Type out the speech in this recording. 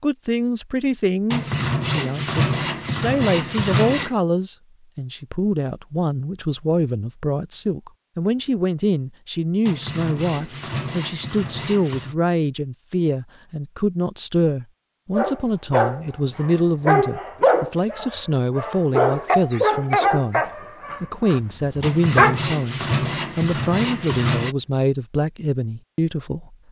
"Good things, pretty things," she answered. "Stay laces of all colours." And she pulled out one which was woven of bright silk. And when she went in she knew Snow White, and she stood still with rage and fear, and could not stir. Once upon a time it was the middle of winter. The flakes of snow were falling like feathers from the sky. A queen sat at a window sewing, and the frame of the window was made of black ebony, beautiful.